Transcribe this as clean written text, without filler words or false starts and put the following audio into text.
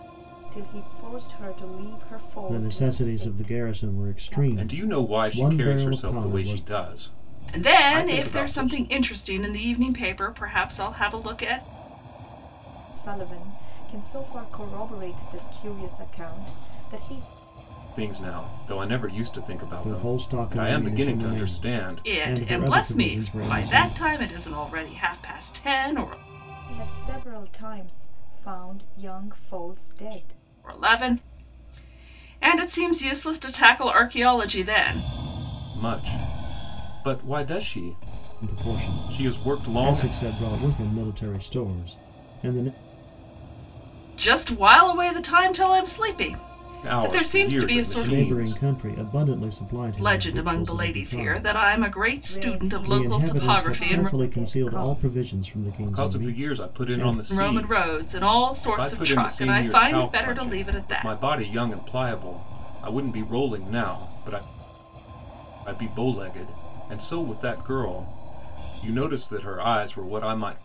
till he forced her to leave her fort. The necessities of the garrison were extreme. And do you know why she carries herself the way she does? And then, if there's something interesting in the evening paper, perhaps I'll have a look at. Sullivan can so far corroborate this curious account that he... Things now, though I never used to think about them. I am beginning to understand. And bless me, by that time it isn't already 10:30 or... He has several times found young foals dead. Or 11. And it seems useless to tackle archaeology then. Much. But why does she? In proportion. She has worked long. Essex had brought with him military stores, and then... Just while away the time till I'm sleepy. Hours, but there seems to be a sort of neighboring country abundantly supplied legend among the ladies here that I'm a great student of local topography and concealed all provisions from the king's because of the years I put in on the sea, Roman roads and all sorts of truck, and I find it better to leave it at that. My body young and pliable, I wouldn't be rolling now, but I'd be bow-legged, and so with that girl. You noticed that her eyes were what I might